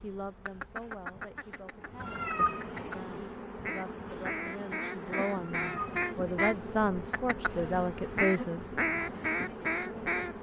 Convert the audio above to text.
He loved them so well that he built a palace on the ground, lest the rough winds should blow on them, or the red sun scorch their delicate faces.